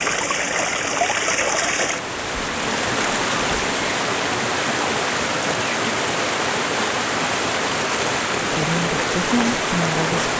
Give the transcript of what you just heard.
Queriendo que te llame, no hagas después.